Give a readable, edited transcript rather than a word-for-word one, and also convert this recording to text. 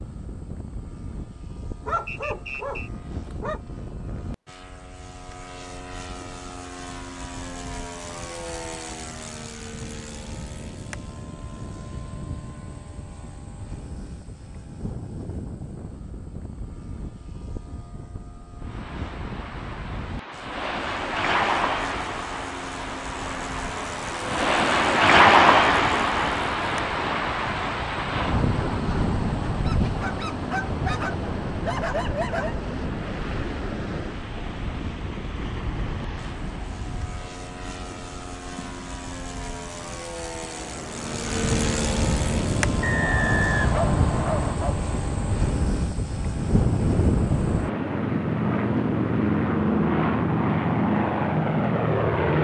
(no speech)